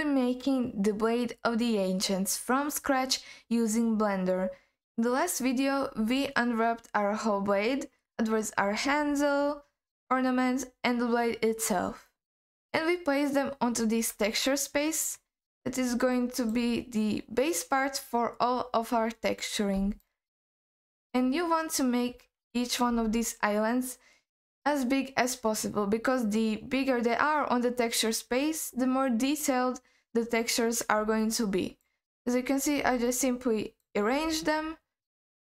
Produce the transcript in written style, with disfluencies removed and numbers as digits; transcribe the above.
Making the Blade of the Ancients from scratch using Blender. In the last video we unwrapped our whole blade, advanced our handle, ornaments and the blade itself. And we placed them onto this texture space that is going to be the base part for all of our texturing. And you want to make each one of these islands as big as possible, because the bigger they are on the texture space, the more detailed the textures are going to be. As you can see, I just simply arrange them